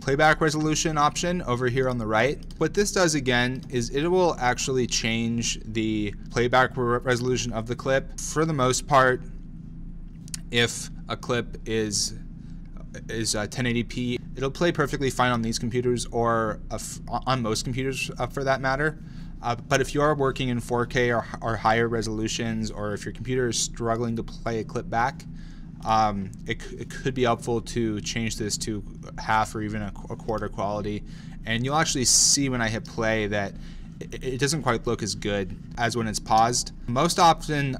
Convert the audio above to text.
playback resolution option over here on the right. What this does again is it will actually change the playback resolution of the clip. For the most part, if a clip is 1080p, it'll play perfectly fine on these computers or on most computers for that matter. But if you are working in 4K or higher resolutions, or if your computer is struggling to play a clip back, it could be helpful to change this to half or even a quarter quality, and you'll actually see when I hit play that it doesn't quite look as good as when it's paused. Most often